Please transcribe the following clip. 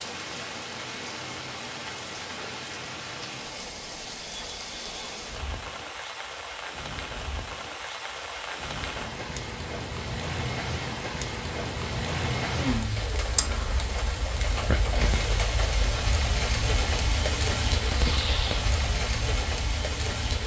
(no speech)